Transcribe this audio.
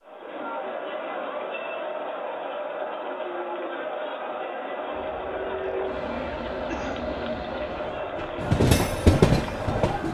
(no speech)